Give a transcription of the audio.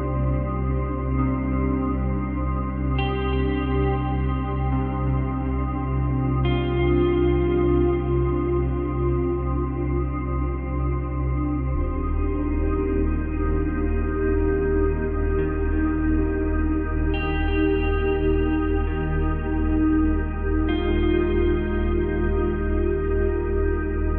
(no speech)